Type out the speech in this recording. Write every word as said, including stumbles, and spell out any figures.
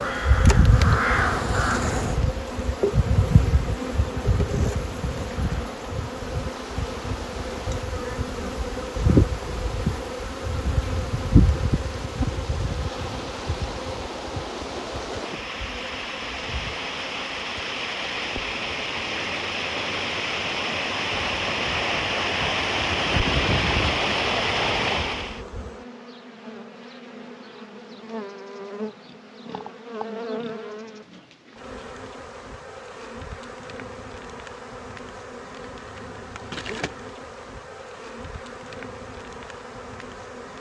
(no speech)